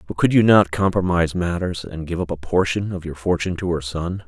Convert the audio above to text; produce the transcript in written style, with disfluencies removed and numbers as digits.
But could you not compromise matters and give up a portion of your fortune to her son?